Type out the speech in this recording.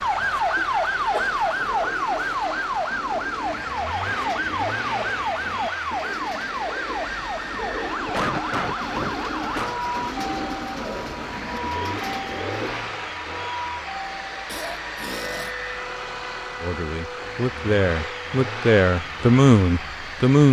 Orderly. Look there. Look there. The moon. The moon.